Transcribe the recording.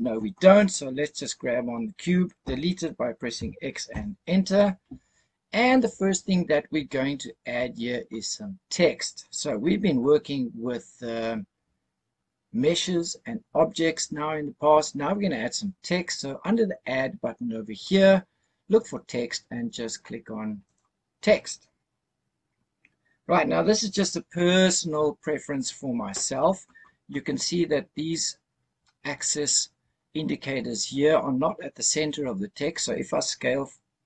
No, we don't. So let's just grab on the cube, delete it by pressing X and enter. And the first thing that we're going to add here is some text. So we've been working with meshes and objects now in the past. Now we're going to add some text. So under the add button over here, look for text and just click on text. Right, now this is just a personal preference for myself. You can see that these axis indicators here are not at the center of the text. So if I scale